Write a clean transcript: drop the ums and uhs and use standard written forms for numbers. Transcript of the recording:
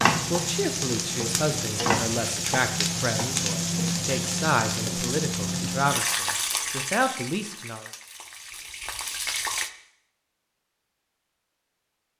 will cheerfully choose husbands for her less attractive friends, or take sides in a political controversy without the least knowledge.